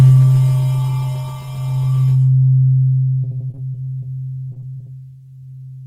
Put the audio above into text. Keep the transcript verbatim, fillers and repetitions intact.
(no speech)